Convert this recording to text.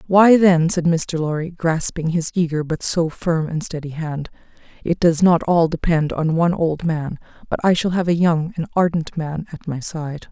"Why then," said Mr. Lorry, grasping his eager but so firm and steady hand, "it does not all depend on one old man, but I shall have a young and ardent man at my side."